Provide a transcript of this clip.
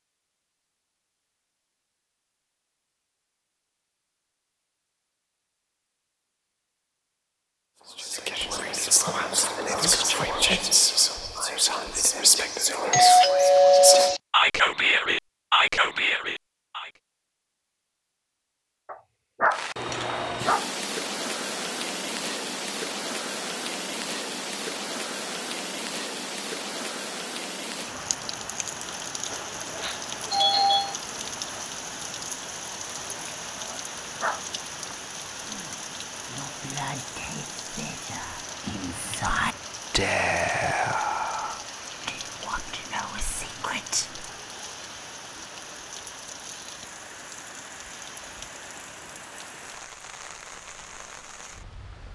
(no speech)